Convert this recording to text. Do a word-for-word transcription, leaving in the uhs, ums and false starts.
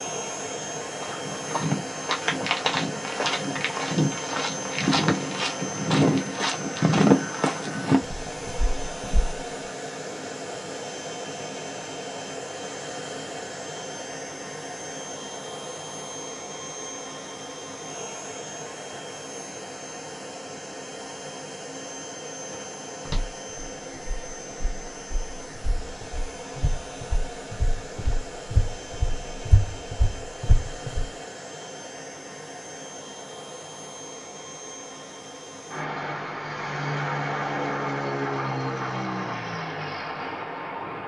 (no speech)